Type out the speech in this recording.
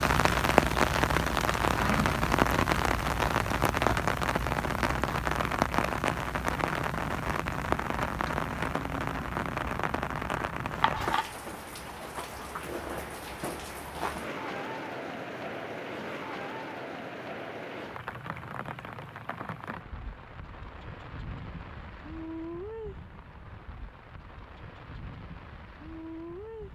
(no speech)